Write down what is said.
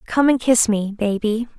Come and kiss me, baby.